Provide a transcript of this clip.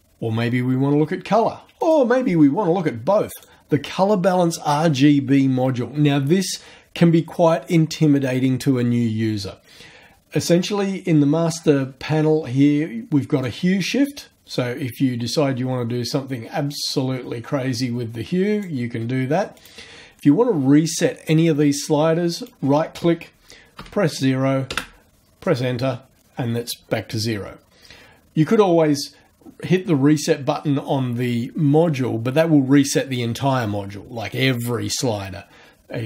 Or maybe we want to look at color. Or maybe we want to look at both. The Color Balance RGB module. Now this can be quite intimidating to a new user. Essentially in the master panel here, we've got a hue shift. So if you decide you want to do something absolutely crazy with the hue, you can do that. If you want to reset any of these sliders, right click, press 0, press enter, and that's back to 0. You could always hit the reset button on the module, but that will reset the entire module, like every slider.